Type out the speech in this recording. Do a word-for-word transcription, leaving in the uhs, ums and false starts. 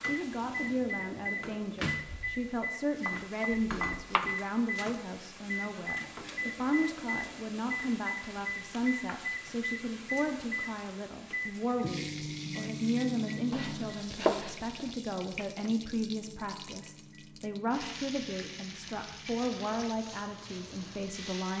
She had got the deer lamb out of danger. She felt certain the Red Indians would be round the White House or nowhere. The farmer's cart would not come back till after sunset, so she could afford to cry a little, war-whoop, or as near them as English children could be expected to go without any previous practice. They rushed through the gate and struck four warlike attitudes in face of the line